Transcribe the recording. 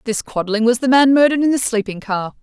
This Quadling was the man murdered in the sleeping car.